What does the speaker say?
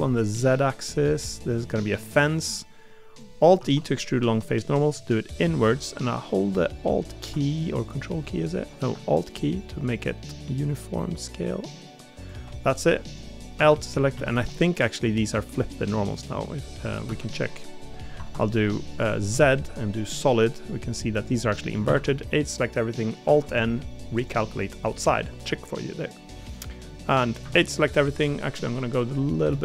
On the Z-axis, there's going to be a fence. Alt-E to extrude long face normals, do it inwards, and I hold the Alt key, or Control key is it? No, Alt key to make it uniform scale. That's it. L to select, and I think actually these are flip the normals now. We can check. I'll do Z and do solid. We can see that these are actually inverted. A to select everything, Alt-N, recalculate outside. Check for you there. And A to select everything. Actually, I'm going to go a little bit